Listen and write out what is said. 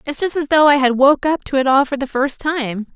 It's just as though I had woke up to it all for the first time.